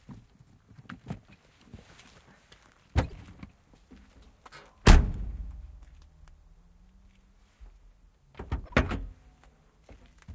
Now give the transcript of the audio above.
(no speech)